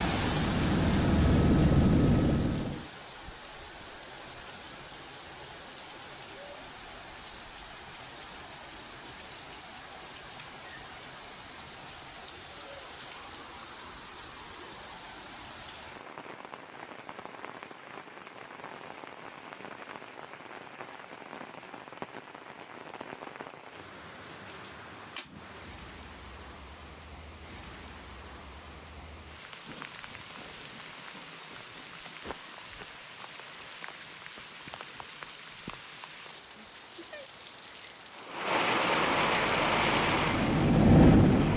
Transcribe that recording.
(no speech)